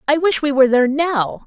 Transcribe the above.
I wish we were there now.